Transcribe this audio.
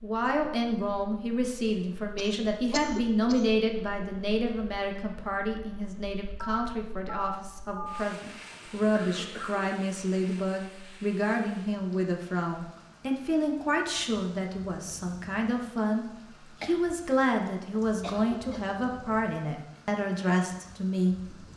While in Rome, he received information that he had been nominated by the Native American Party in his native country for the office of president. Rubbish, cried Miss Ladybug, regarding him with a frown. And feeling quite sure that it was some kind of fun, he was glad that he was going to have a part in it. Letter addressed to me.